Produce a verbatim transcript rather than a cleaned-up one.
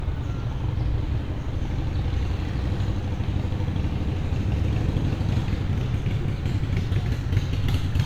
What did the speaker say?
(no speech)